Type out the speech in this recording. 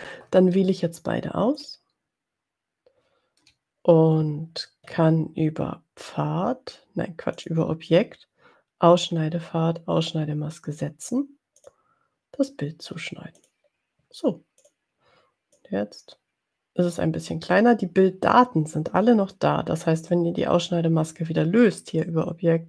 Dann wähle ich jetzt beide aus und kann über über Objekt, Ausschneidepfad, Ausschneidemaske setzen, das Bild zuschneiden. So, jetzt ist es ein bisschen kleiner. Die Bilddaten sind alle noch da. Das heißt, wenn ihr die Ausschneidemaske wieder löst, hier über Objekt,